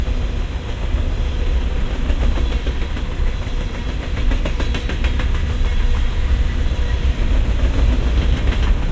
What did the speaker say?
(no speech)